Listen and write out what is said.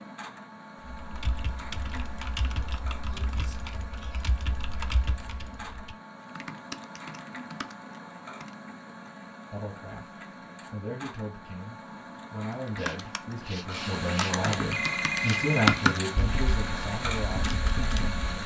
Huddlecraft. So there he told the king, when I am dead, these papers shall burn in the library. And soon after, the adventures of the Song of the Rock